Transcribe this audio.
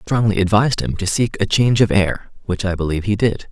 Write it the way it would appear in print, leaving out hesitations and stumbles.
strongly advised him to seek a change of air, which I believe he did.